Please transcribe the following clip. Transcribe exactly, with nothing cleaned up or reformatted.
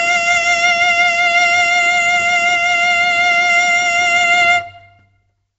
(no speech)